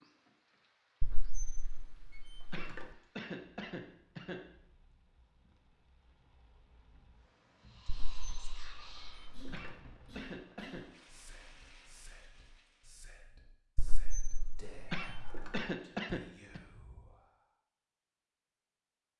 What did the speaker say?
(no speech)